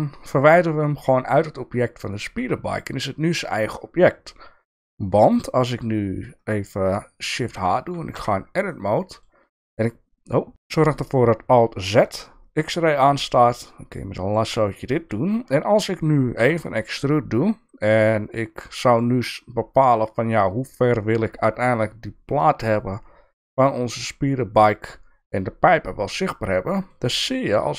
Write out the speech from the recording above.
verwijderen we hem gewoon uit het object van de speederbike en is het nu zijn eigen object. Want als ik nu even Shift-H doe en ik ga in Edit Mode en ik zorg ervoor dat Alt-Z X-ray aanstaat. Oké, met een lassootje dit doen. En als ik nu even een extrude doe en ik zou nu bepalen van ja, hoe ver wil ik uiteindelijk die plaat hebben van onze speederbike en de pijpen wel zichtbaar hebben, dan zie je als